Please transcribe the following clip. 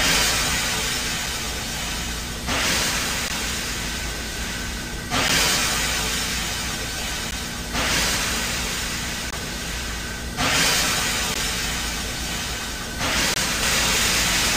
(no speech)